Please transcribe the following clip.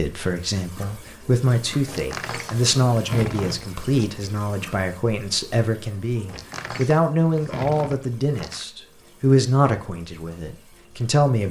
For example, with my toothache, and this knowledge may be as complete as knowledge by acquaintance ever can be, without knowing all that the dentist, who is not acquainted with it, can tell me